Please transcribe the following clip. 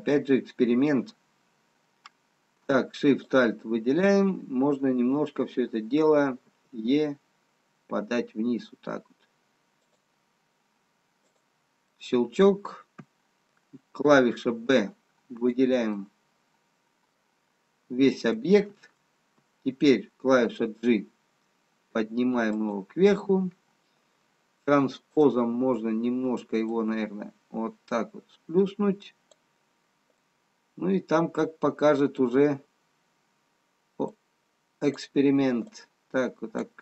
Опять же эксперимент. Так, Shift-Alt выделяем. Можно немножко все это дело подать вниз. Вот так вот. Щелчок. Клавиша B. Выделяем весь объект. Теперь клавиша G. Поднимаем его кверху. Транспозом можно немножко его, наверное, вот так вот сплюснуть. Ну и там, как покажет уже эксперимент. Так, вот так